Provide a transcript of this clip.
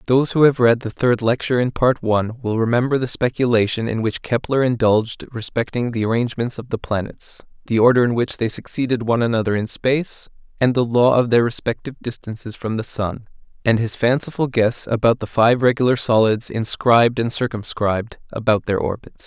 Those who have read the third lecture in Part 1 will remember the speculation in which Kepler indulged respecting the arrangements of the planets, the order in which they succeeded one another in space, and the law of their respective distances from the Sun, and his fanciful guess about the 5 regular solids inscribed and circumscribed about their orbits.